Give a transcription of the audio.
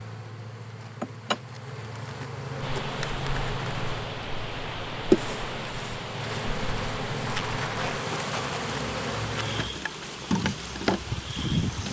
(no speech)